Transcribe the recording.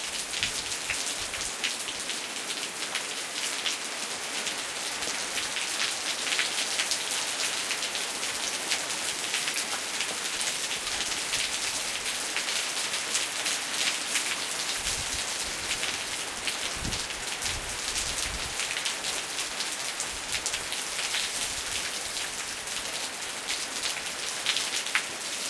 (no speech)